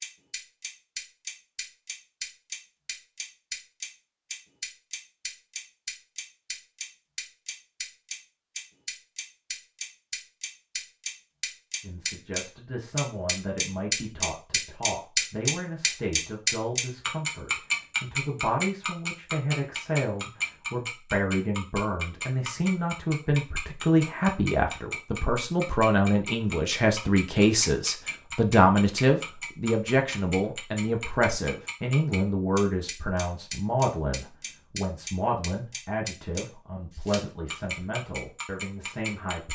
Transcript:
And suggested to someone that it might be taught to talk. They were in a state of dull discomfort until the bodies from which they had exhaled were buried and burned, and they seemed not to have been particularly happy afterward. The personal pronoun in English has 3 cases: the nominative, the objectionable, and the oppressive. In England, the word is pronounced maudlin, whence maudlin, adjective, unpleasantly sentimental, serving the same high